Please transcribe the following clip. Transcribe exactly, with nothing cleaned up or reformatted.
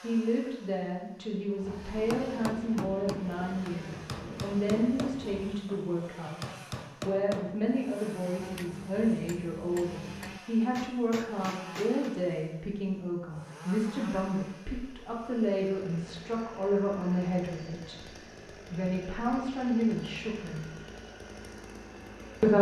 He lived there till he was a pale, handsome boy of nine years, and then he was taken to the workhouse, where, with many other boys of his own age or older, he had to work hard all day picking ochre. Mister Bumble picked up the ladle and struck Oliver on the head with it. Then he pounced on him and shook him.